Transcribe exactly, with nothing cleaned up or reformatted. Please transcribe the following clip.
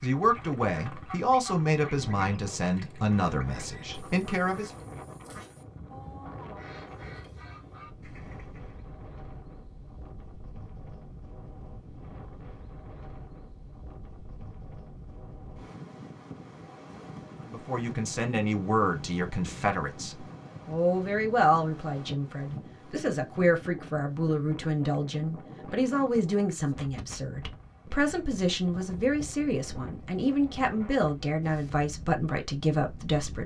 As he worked away, he also made up his mind to send another message, in care of his... Before you can send any word to your Confederates. Oh, very well, replied Jimfred. This is a queer freak for our Boolaroo to indulge in, but he's always doing something absurd. The present position was a very serious one, and even Captain Bill dared not advise Button-Bright to give up the desperate